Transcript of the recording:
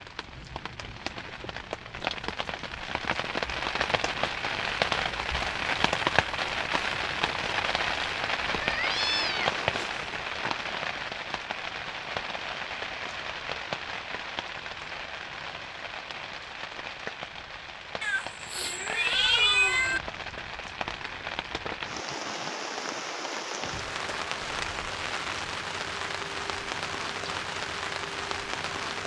(no speech)